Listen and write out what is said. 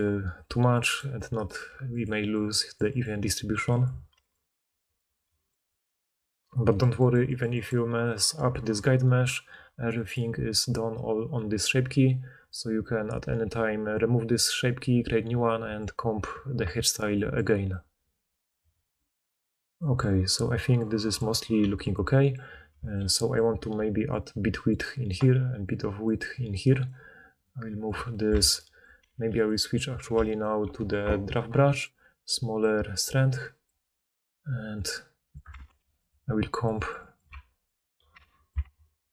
too much and we may lose the event distribution. But don't worry, even if you mess up this guide mesh, everything is done all on this shape key, so you can at any time remove this shape key, create new one and comp the hairstyle again. Okay, so I think this is mostly looking okay. So I want to maybe add bit width in here and bit of width in here. I will move this, maybe I will switch actually now to the draft brush, smaller strength, and I will comp